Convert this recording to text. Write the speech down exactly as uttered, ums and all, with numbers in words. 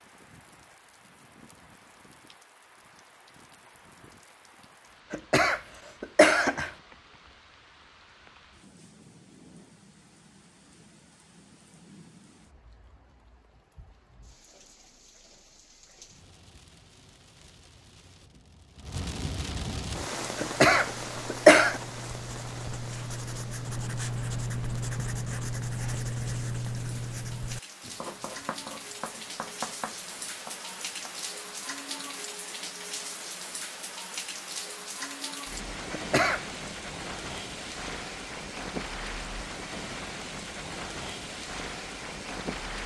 (no speech)